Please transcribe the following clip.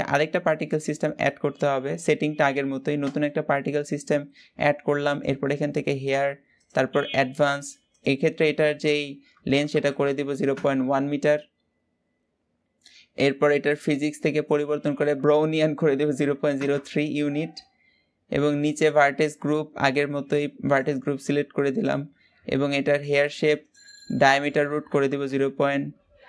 আরেকটা particle system add করতে হবে। সেটিংটা আগের মতোই, নতুন একটা পার্টিকেল সিস্টেম অ্যাড করলাম। এরপর এখান থেকে হেয়ার, তারপর অ্যাডভান্স, এই ক্ষেত্রে এটার যেই লেন্থ সেটা করে দিব 0.1 মিটার। এরপর এটার ফিজিক্স থেকে পরিবর্তন করে ব্রাউনিয়ান করে দেব 0.03 ইউনিট। এবং নিচে ভার্টেক্স গ্রুপ আগের মতোই ভার্টেক্স গ্রুপ সিলেক্ট করে দিলাম এবং এটার হেয়ার শেপ ডায়ামিটার রুট করে দেব